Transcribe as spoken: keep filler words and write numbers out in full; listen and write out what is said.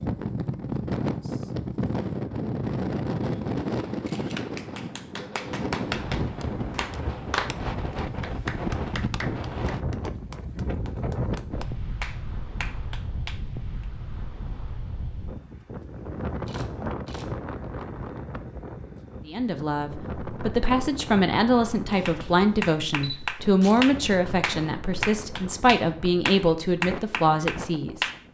The end of love, but the passage from an adolescent type of blind devotion to a more mature affection that persists in spite of being able to admit the flaws it sees.